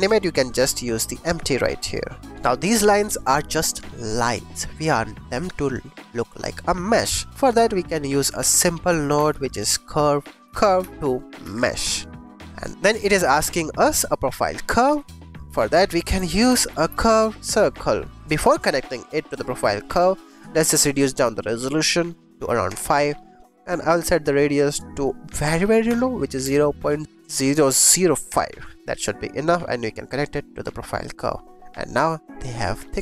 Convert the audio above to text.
animate, you can just use the empty right here. Now these lines are just lines. We want them to look like a mesh. For that we can use a simple node which is curve to mesh. And then it is asking us a profile curve. For that we can use a curve circle. Before connecting it to the profile curve, let's just reduce down the resolution to around 5. And I'll set the radius to very low, which is 0.005. That should be enough, and we can connect it to the profile curve. And now they have thick